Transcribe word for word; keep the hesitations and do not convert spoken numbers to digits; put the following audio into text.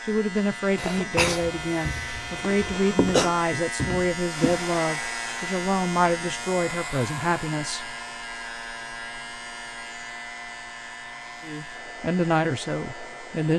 She would have been afraid to meet David again, afraid to read in his eyes that story of his dead love, which alone might have destroyed her present happiness. And a night or so, and then